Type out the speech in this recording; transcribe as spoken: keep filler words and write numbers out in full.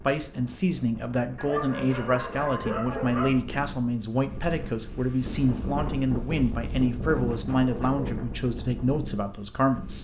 spice and seasoning of that golden age of rascality in which my Lady Castlemaine's white petticoats were to be seen flaunting in the wind by any frivolous-minded lounger who chose to take notes about those garments.